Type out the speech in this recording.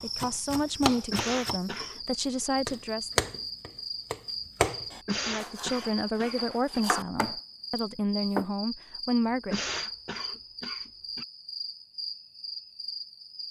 It cost so much money to clothe them that she decided to dress them like the children of a regular orphan asylum. Settled in their new home when Margaret